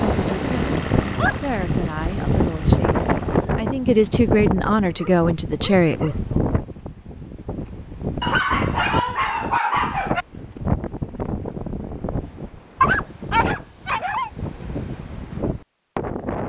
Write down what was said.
"Sir," said I, a little ashamed, "I think it is too great an honour to go into the chariot with you."